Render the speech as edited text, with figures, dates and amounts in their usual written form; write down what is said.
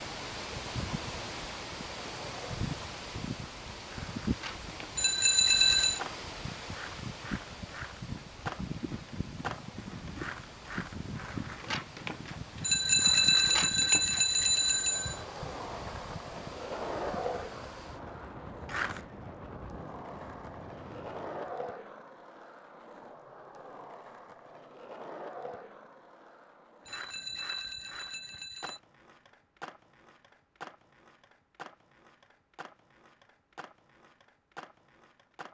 (no speech)